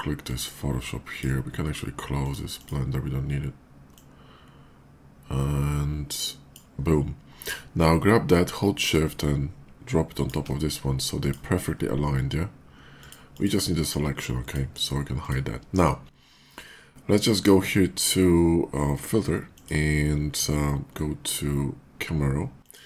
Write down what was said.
click this Photoshop here, we can actually close this Blender, we don't need it. And boom. Now grab that, hold Shift and drop it on top of this one so they're perfectly aligned, yeah? We just need a selection, okay? So we can hide that. Now, let's just go here to Filter and go to Camera.